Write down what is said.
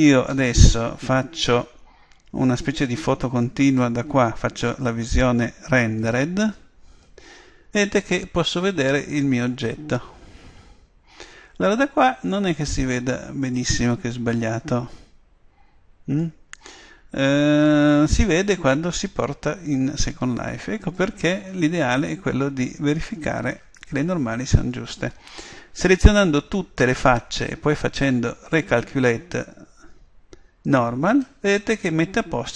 Io adesso faccio una specie di foto continua da qua, faccio la visione rendered, vedete che posso vedere il mio oggetto. Allora da qua non è che si veda benissimo che è sbagliato, si vede quando si porta in Second Life. Ecco perché l'ideale è quello di verificare che le normali siano giuste. Selezionando tutte le facce e poi facendo recalculate normal, vedete che mette a posto